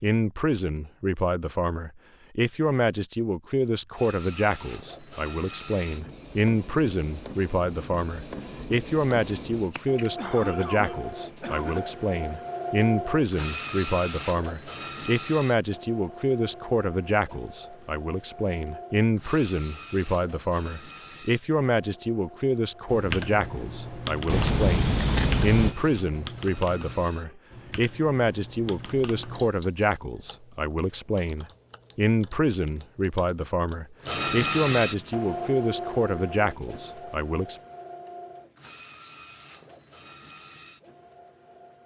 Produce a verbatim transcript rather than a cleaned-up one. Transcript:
"In prison," replied the farmer. "If your majesty will clear this court of the jackals, I will explain." "In prison," replied the farmer. "If your majesty will clear this court of the jackals, I will explain." "In prison," replied the farmer. "If your majesty will clear this court of the jackals, I will explain." "In prison," replied the farmer. "If your majesty will clear this court of the jackals, I will explain." "In prison," replied the farmer. "If your majesty will clear this court of the jackals, I will explain." "In prison," replied the farmer. "If your majesty will clear this court of the jackals, I will explain."